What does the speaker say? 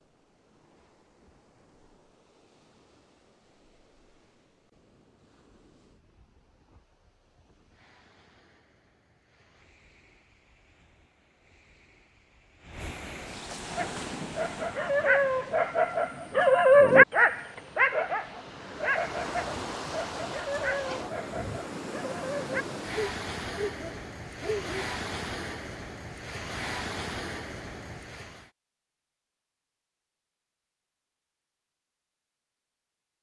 (no speech)